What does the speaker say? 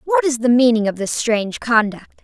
What is the meaning of this strange conduct?